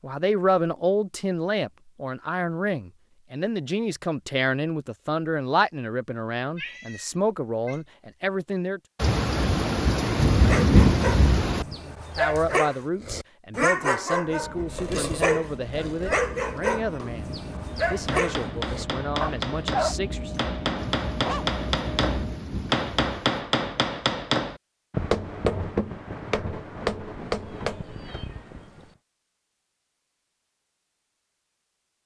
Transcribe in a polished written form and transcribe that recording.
Why, they rub an old tin lamp or an iron ring, and then the genies come tearing in with the thunder and lightning a-ripping around, and the smoke a-rolling, and everything there power up by the roots, and belting a Sunday school superintendent over the head with it, or any other man. This miserableness went on as much as 6 or 7.